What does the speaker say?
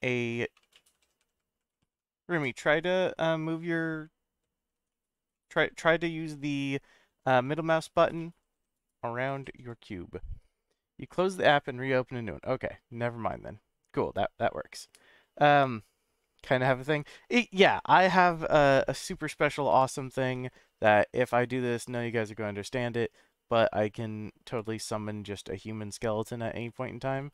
Remy, try to move your... Try to use the middle mouse button around your cube. You close the app and reopen a new one. Okay, never mind then. Cool, that works. Kind of have a thing. Yeah, I have a super special awesome thing that if I do this, none of you guys are going to understand it, but I can totally summon just a human skeleton at any point in time.